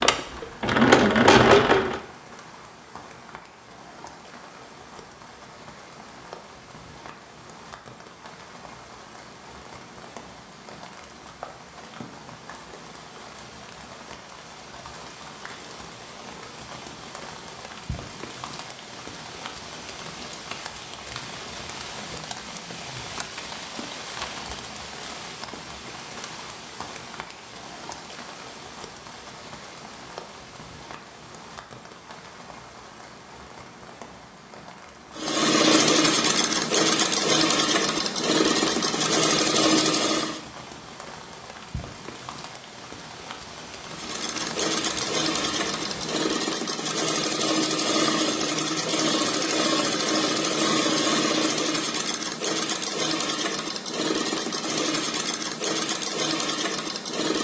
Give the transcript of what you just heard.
(no speech)